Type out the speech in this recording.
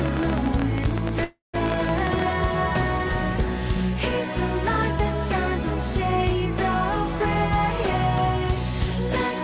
(no speech)